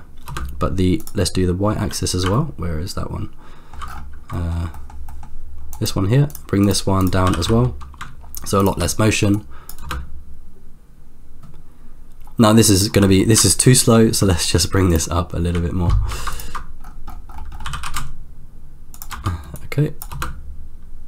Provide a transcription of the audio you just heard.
But let's do the y-axis as well. Where is that one? This one here. Bring this one down as well. So a lot less motion. Now this is too slow, so let's just bring this up a little bit more. Okay.